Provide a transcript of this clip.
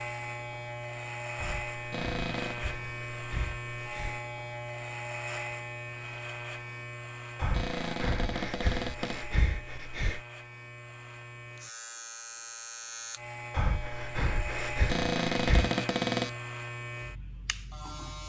(no speech)